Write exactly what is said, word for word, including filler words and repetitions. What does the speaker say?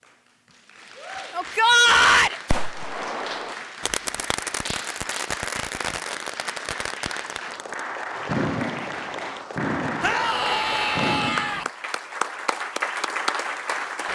Oh, God!